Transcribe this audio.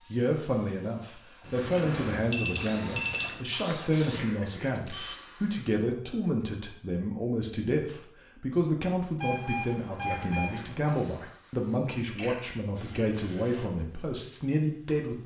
Here, funnily enough, they fell into the hands of a gambler, a shyster and a female scamp, who together tormented them almost to death, because the Count would not pick them out lucky nuggets to gamble by. The monkish watchmen of the gates away from their posts, nearly dead with